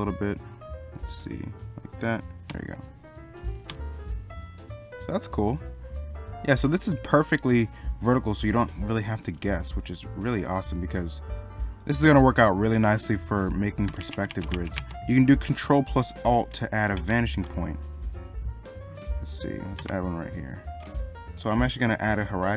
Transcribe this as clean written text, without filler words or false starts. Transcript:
a little bit. Let's see, like that. There you go. So that's cool. Yeah, so this is perfectly vertical, so you don't really have to guess, which is really awesome because this is going to work out really nicely for making perspective grids. You can do Control plus Alt to add a vanishing point. Let's see, let's add one right here. So I'm actually going to add a horizon